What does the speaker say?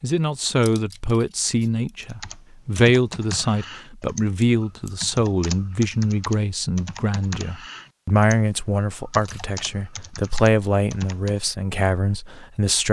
Is it not so that poets see nature, veiled to the sight, but revealed to the soul in visionary grace and grandeur? Admiring its wonderful architecture, the play of light in the rifts and caverns, and the